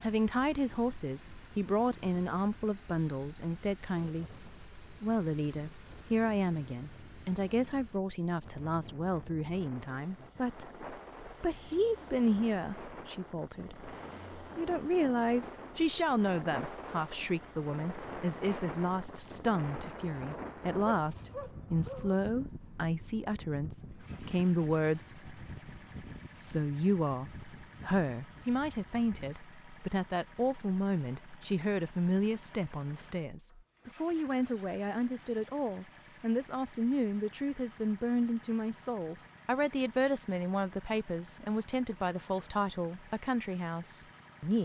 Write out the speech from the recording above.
Having tied his horses, he brought in an armful of bundles and said kindly, "Well, Lolita, here I am again, and I guess I've brought enough to last well through haying time." But he's been here," she faltered. "You don't realize—" "She shall know them," half-shrieked the woman, as if at last stung to fury. At last, in slow, icy utterance, came the words, "So you are her." He might have fainted, but at that awful moment she heard a familiar step on the stairs. "Before you went away, I understood it all, and this afternoon the truth has been burned into my soul. I read the advertisement in one of the papers and was tempted by the false title, A Country House.